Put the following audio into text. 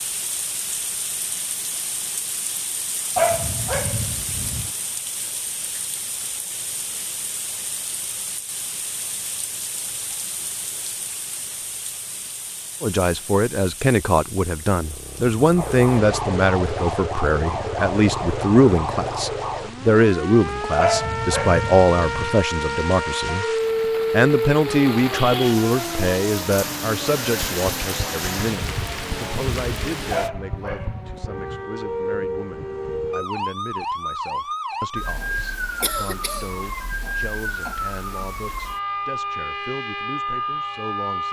Apologize for it as Kennicott would have done. There's one thing that's the matter with Gopher Prairie, at least with the ruling class. There is a ruling class, despite all our professions of democracy. And the penalty we tribal rulers pay is that our subjects watch us every minute. Suppose I did dare to make love to some exquisite married woman, I wouldn't admit it to myself. Musty office, gaunt stove, shelves and hand law books, desk chair filled with newspapers so long